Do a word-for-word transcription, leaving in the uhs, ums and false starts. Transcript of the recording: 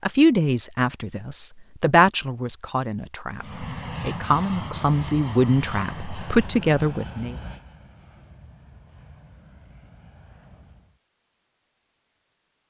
A few days after this, the bachelor was caught in a trap, a common, clumsy wooden trap put together with nails.